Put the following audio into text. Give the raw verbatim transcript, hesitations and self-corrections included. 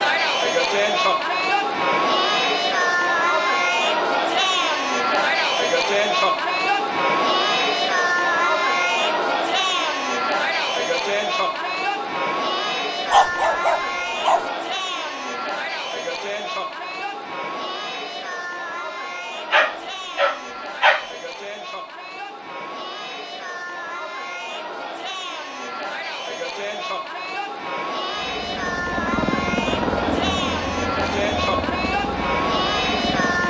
Attention!